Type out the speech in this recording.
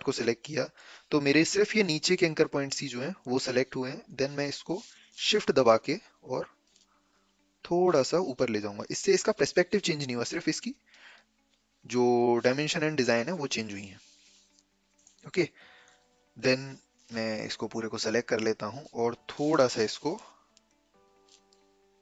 को सिलेक्ट किया तो मेरे सिर्फ ये नीचे के एंकर पॉइंट्स ही जो हैं वो सिलेक्ट हुए हैं। देन मैं इसको शिफ्ट दबा के और थोड़ा सा ऊपर ले जाऊंगा। इससे इसका पर्सपेक्टिव चेंज नहीं हुआ, सिर्फ इसकी जो डायमेंशन एंड डिजाइन है वो चेंज हुई है। ओके, देन मैं इसको पूरे को सेलेक्ट कर लेता हूं और थोड़ा सा इसको